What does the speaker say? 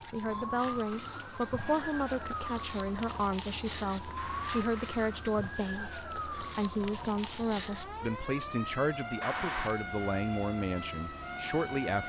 She heard the bell ring, but before her mother could catch her in her arms as she fell, she heard the carriage door bang, and he was gone forever. Been placed in charge of the upper part of the Langmore mansion shortly after